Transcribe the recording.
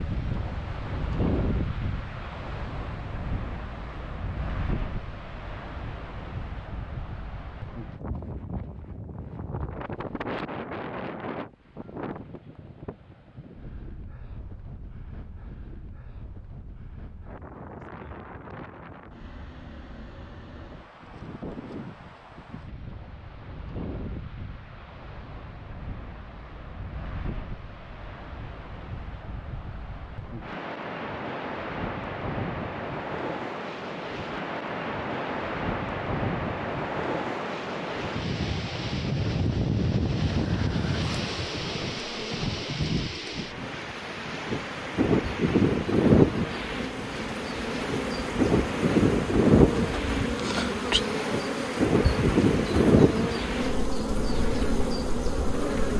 (no speech)